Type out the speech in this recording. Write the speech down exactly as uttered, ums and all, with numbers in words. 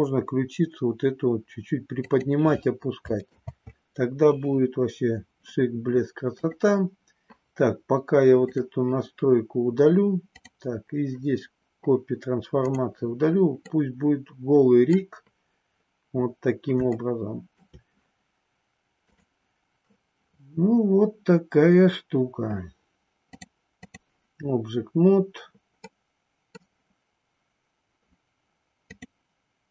Можно ключицу вот эту вот чуть-чуть приподнимать, опускать. Тогда будет вообще шик, блеск, красота. Так, пока я вот эту настройку удалю. Так, и здесь копию трансформации удалю. Пусть будет голый риг. Вот таким образом. Ну, вот такая штука. Object Mode.